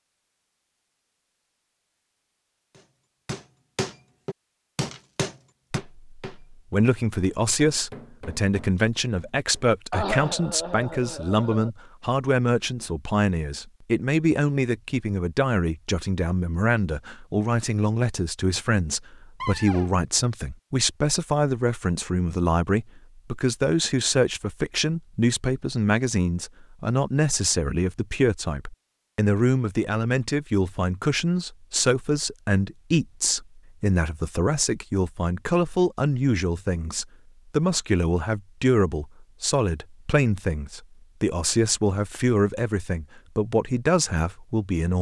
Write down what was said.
When looking for the osseous, attend a convention of expert accountants, bankers, lumbermen, hardware merchants, or pioneers. It may be only the keeping of a diary, jotting down memoranda, or writing long letters to his friends, but he will write something. We specify the reference room of the library because those who search for fiction, newspapers, and magazines are not necessarily of the pure type. In the room of the alimentive, you'll find cushions, sofas, and eats. In that of the thoracic, you'll find colourful, unusual things. The muscular will have durable, solid, plain things. The osseous will have fewer of everything, but what he does have will be enormous.